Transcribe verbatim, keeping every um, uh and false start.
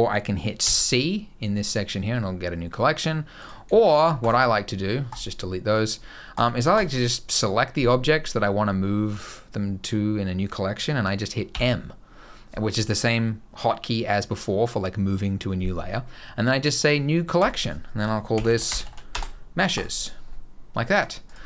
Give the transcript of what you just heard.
Or I can hit C in this section here and I'll get a new collection. Or what I like to do, let's just delete those, um, is I like to just select the objects that I want to move them to in a new collection, and I just hit M, which is the same hotkey as before for like moving to a new layer. And then I just say new collection, and then I'll call this meshes, like that.